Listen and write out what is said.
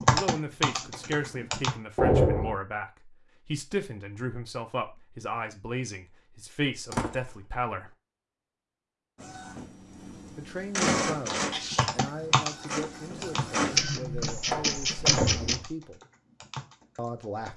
The blow in the face could scarcely have taken the Frenchman more aback. He stiffened and drew himself up, his eyes blazing, his face of a deathly pallor. The train was crowded, and I had to get into a train where there were already several other people. God laughed.